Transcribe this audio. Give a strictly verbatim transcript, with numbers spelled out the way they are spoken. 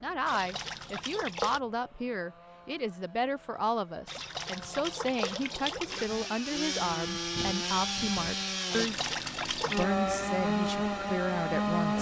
Not I. If you are bottled up here, it is the better for all of us." And so saying, he tucked his fiddle under his arm, and off he marched. Burns said he should clear out at once.